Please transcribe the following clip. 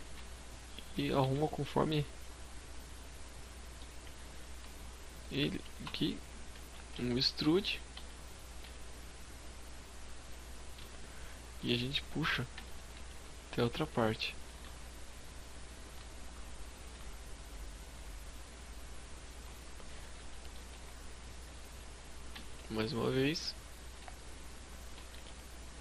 E arruma conforme ele aqui. Um extrude. E a gente puxa até a outra parte. Mais uma vez.